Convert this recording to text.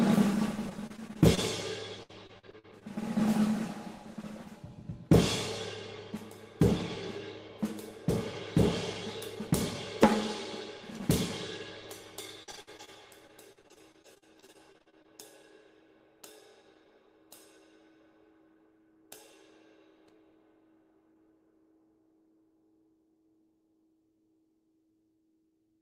(no speech)